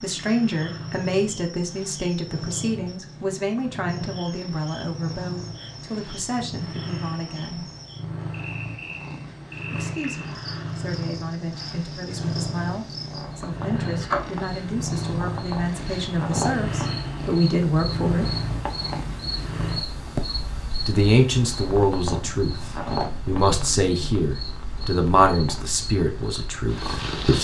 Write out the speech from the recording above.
The stranger, amazed at this new stage of the proceedings, was vainly trying to hold the umbrella over both, till the procession could move on again. "Excuse me," Sergei Ivanovich interposed with a smile. "Self-interest did not induce us to work for the emancipation of the serfs, but we did work for it." To the ancients the world was a truth. We must say here, to the moderns the spirit was a truth.